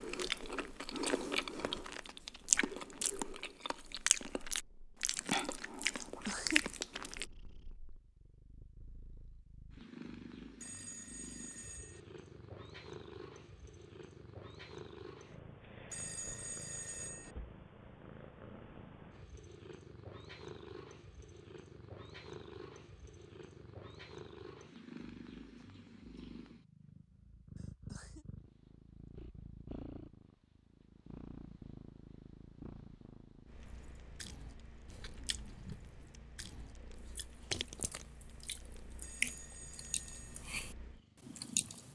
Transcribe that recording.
(no speech)